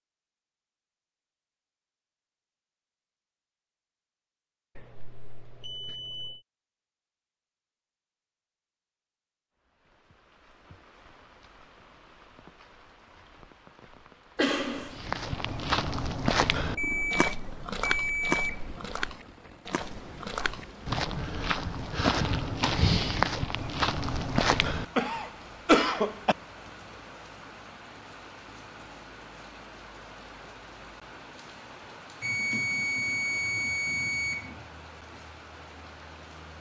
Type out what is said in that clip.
(no speech)